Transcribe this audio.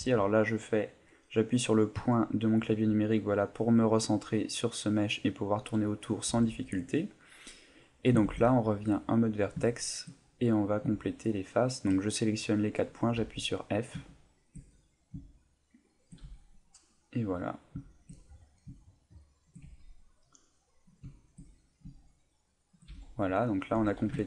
Alors là, j'appuie sur le point de mon clavier numérique, voilà, pour me recentrer sur ce mesh et pouvoir tourner autour sans difficulté. Et donc là, on revient en mode vertex et on va compléter les faces. Donc je sélectionne les 4 points, j'appuie sur F. Et voilà. Voilà, donc là on a complété